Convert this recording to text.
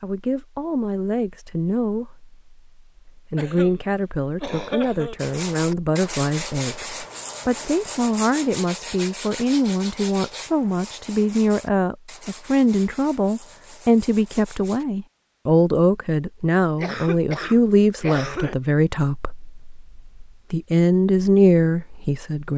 I would give all my legs to know." And the green caterpillar took another turn round the butterfly's egg. "But think how hard it must be for anyone to want so much to be near a friend in trouble, and to be kept away." Old Oak had now only a few leaves left at the very top. "The end is near," he said gravely.